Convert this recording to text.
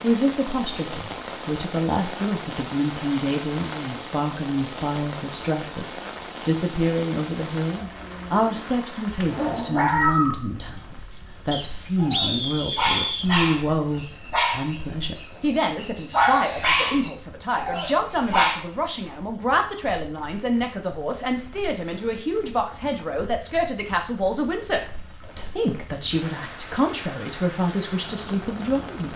With this apostrophe, we took a last look at the glinting gables and sparkling spires of Stratford, disappearing over the hill. Our steps and faces turned to London town, that seething whirlpool of human woe and pleasure. He then, as if inspired by the impulse of a tiger, jumped on the back of the rushing animal, grabbed the trailing lines and neck of the horse, and steered him into a huge box hedgerow that skirted the castle walls of Windsor. To think that she would act contrary to her father's wish to sleep in the drawing room.